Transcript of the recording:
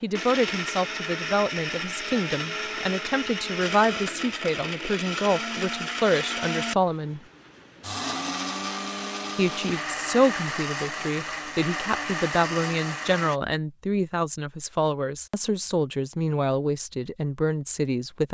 he devoted himself to the development of his kingdom, and attempted to revive the sea trade on the Persian Gulf which had flourished under Solomon. He achieved so complete a victory that he captured the Babylonian general and 3,000 of his followers. Nasser's soldiers meanwhile wasted and burned cities without